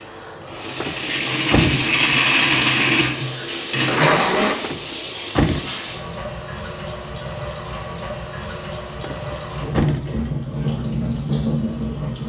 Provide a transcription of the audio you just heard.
(no speech)